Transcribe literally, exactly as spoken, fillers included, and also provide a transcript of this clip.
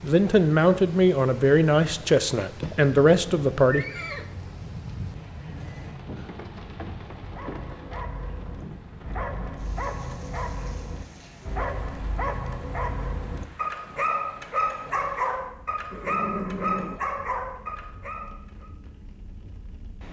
Linton mounted me on a very nice chestnut, and the rest of the party